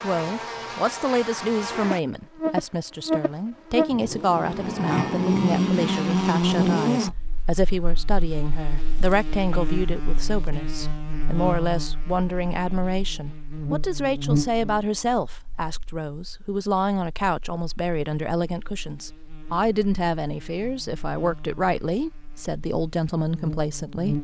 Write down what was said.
Well, what's the latest news from Raymond? Asked Mr. Sterling, taking a cigar out of his mouth and looking at Felicia with half-shut eyes, as if he were studying her. The rectangle viewed it with soberness, and more or less wondering admiration. What does Rachel say about herself? Asked Rose, who was lying on a couch almost buried under elegant cushions. I didn't have any fears if I worked it rightly, said the old gentleman complacently.